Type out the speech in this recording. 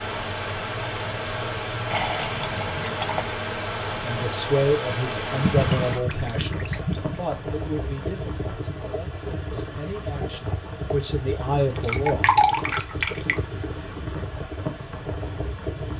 and the sway of his ungovernable passions. But it would be difficult to call quits any action which in the eye of the law